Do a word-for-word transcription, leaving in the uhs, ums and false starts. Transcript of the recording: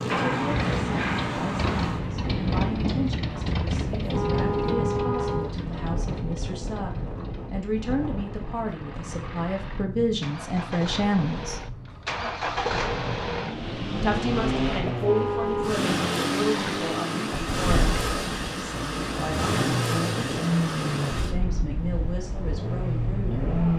Mister Sugg, and returned to meet the party with a supply of provisions and fresh animals. Tufty must have been wholly from his living with the little people of the forest. James McNeil Whistler is growing rude.